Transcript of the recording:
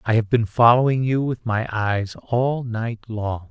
I have been following you with my eyes all night long.